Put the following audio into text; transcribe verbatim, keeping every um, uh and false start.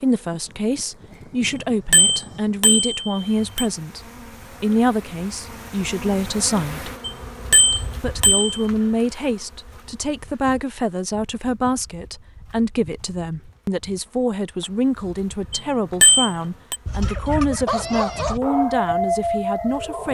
In the first case, you should open it and read it while he is present. In the other case, you should lay it aside. But the old woman made haste to take the bag of feathers out of her basket and give it to them. That his forehead was wrinkled into a terrible frown, and the corners of his mouth drawn down as if he had not a friend